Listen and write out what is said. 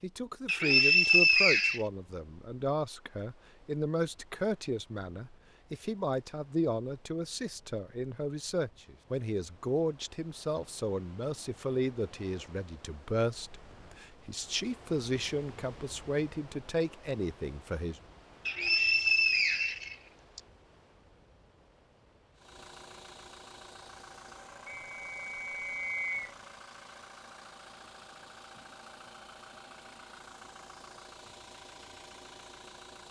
He took the freedom to approach one of them and ask her, in the most courteous manner, if he might have the honour to assist her in her researches. When he has gorged himself so unmercifully that he is ready to burst, his chief physician can persuade him to take anything for his...